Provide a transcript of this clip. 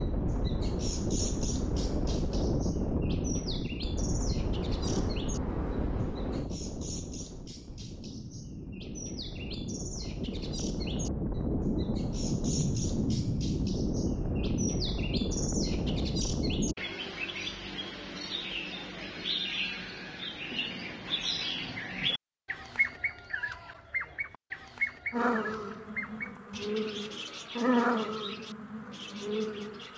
(no speech)